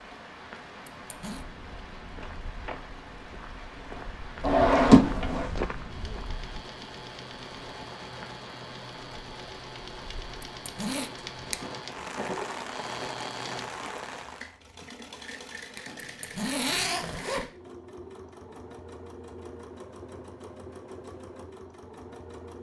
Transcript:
(no speech)